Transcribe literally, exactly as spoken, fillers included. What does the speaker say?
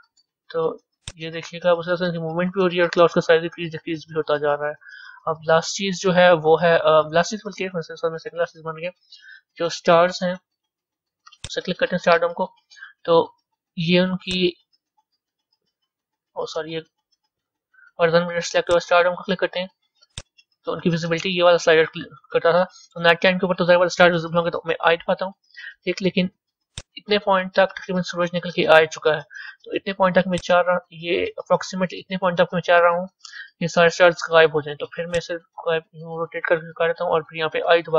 तो ये देखिएगा मुसलसल मूवमेंट भी हो रही है और क्लाउड का साइज इंक्रीज डिक्रीज भी होता जा रहा है। अब लास्ट चीज जो है वो है लास्ट चीज बल्कि मुसलसल में सेकंड लास्ट चीज बन गया जो स्टार्स हैं। उसे क्लिक करते हैं स्टारडम को, तो ये उनकी ओ सॉरी ये वर्जन मिनट सेलेक्ट हुआ, स्टारडम को क्लिक करते हैं तो उनकी विजिबिलिटी ये वाला स्लाइडर करता था, तो नाइट टाइम के ऊपर तो ज़्यादा स्टार विजिबल होंगे तो मैं आ नहीं पाता हूँ ठीक, लेकिन इतने पॉइंट तक तकरीबन सूरज निकल के आ चुका है, तो इतने पॉइंट तक मैं चाह रहा ये अप्रोक्सीमेटली इतने पॉइंट तक मैं चाह रहा हूँ ये सारे स्टार्स गायब हो जाएं, तो फिर मैं इसे गायब रोटेट करके कर देता हूँ और फिर यहाँ पे आई